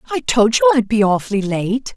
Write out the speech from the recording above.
I told you I'd be awfully late.